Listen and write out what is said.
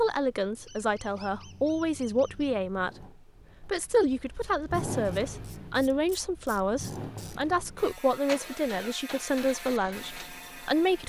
Elegance, as I tell her, always is what we aim at. But still, you could put out the best service, and arrange some flowers, and ask cook what there is for dinner that she could send us for lunch, and make it